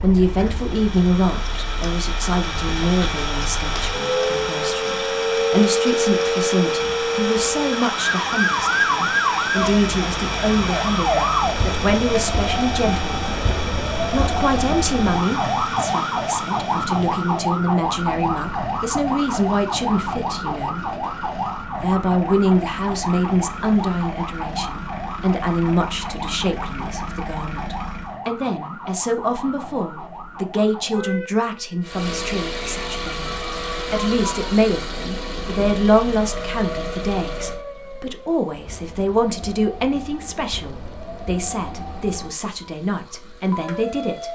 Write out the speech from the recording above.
When the eventful evening arrived, there was excitement in Melbourne in the establishment in High Street, and the streets in its vicinity. He was so much the humblest of them. Indeed, he was the only humble one, that Wendy was specially gentle with him. "Not quite empty, Mummy," his family said, after looking into an imaginary mug. "There's no reason why it shouldn't fit, you know," thereby winning the housemaiden's undying adoration, and adding much to the shapeliness of the garment. And then, as so often before, the gay children dragged him from his tree for such a day. At least it may have been, for they had long lost count of the days. But always, if they wanted to do anything special, they said this was Saturday night, and then they did it.